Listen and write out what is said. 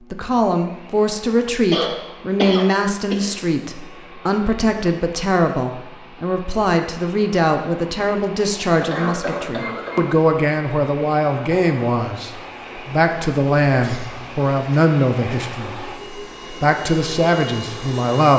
The column, forced to retreat, remained massed in the street, unprotected but terrible, and replied to the redoubt with a terrible discharge of musketry. Would go again where the wild game was, back to the land whereof none know the history, back to the savages whom I love.